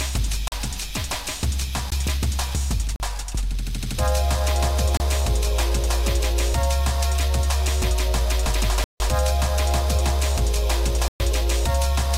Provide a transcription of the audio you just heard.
(no speech)